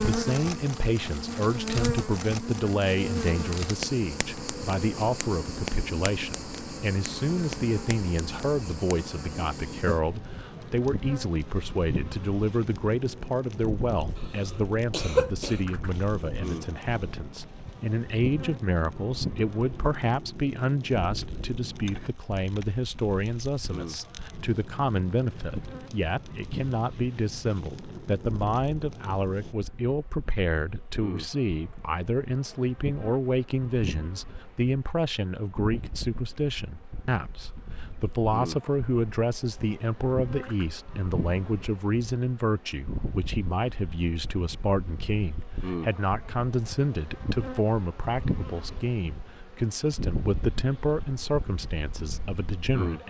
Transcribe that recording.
The same impatience urged him to prevent the delay and danger of a siege, by the offer of a capitulation; and as soon as the Athenians heard the voice of the Gothic herald, they were easily persuaded to deliver the greatest part of their wealth as the ransom of the city of Minerva and its inhabitants. In an age of miracles, it would perhaps be unjust to dispute the claim of the historian Zosimus to the common benefit; yet it cannot be dissembled that the mind of Alaric was ill prepared to receive, either in sleeping or waking visions, the impression of Greek superstition. Perhaps the philosopher who addresses the emperor of the East in the language of reason and virtue, which he might have used to a Spartan king, had not condescended to form a practicable scheme consistent with the temper and circumstances of a degenerate